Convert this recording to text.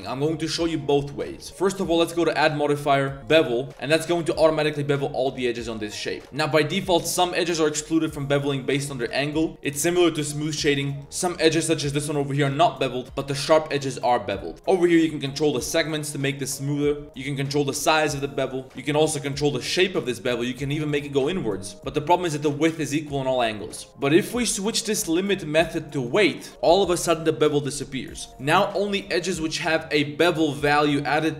I'm going to show you both ways. First of all, let's go to add modifier, bevel, and that's going to automatically bevel all the edges on this shape. Now, by default, some edges are excluded from beveling based on their angle. It's similar to smooth shading. Some edges, such as this one over here, are not beveled, but the sharp edges are beveled. Over here, you can control the segments to make this smoother. You can control the size of the bevel. You can also control the shape of this bevel. You can even make it go inwards. But the problem is that the width is equal on all angles. But if we switch this limit method to weight, all of a sudden the bevel disappears. Now, only edges which have a bevel value added